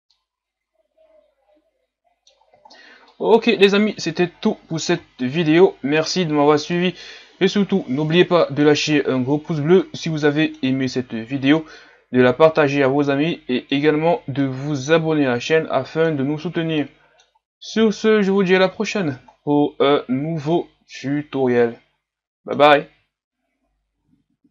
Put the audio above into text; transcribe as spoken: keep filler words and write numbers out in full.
Ok les amis, c'était tout pour cette vidéo. Merci de m'avoir suivi. Et surtout, n'oubliez pas de lâcher un gros pouce bleu si vous avez aimé cette vidéo, de la partager à vos amis et également de vous abonner à la chaîne afin de nous soutenir. Sur ce, je vous dis à la prochaine pour un nouveau tutoriel. Bye bye.